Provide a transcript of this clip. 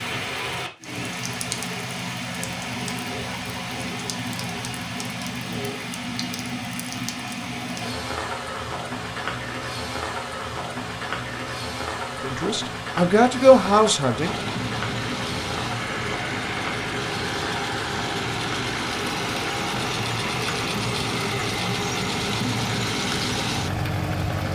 Interest? I've got to go house hunting.